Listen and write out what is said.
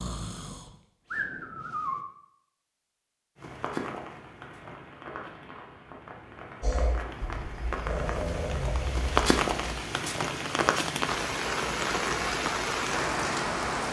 (no speech)